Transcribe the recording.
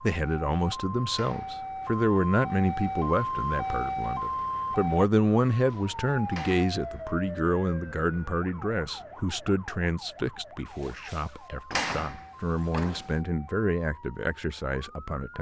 They had it almost to themselves, for there were not many people left in that part of London. But more than one head was turned to gaze at the pretty girl in the garden party dress, who stood transfixed before shop after shop, for a morning spent in very active exercise upon a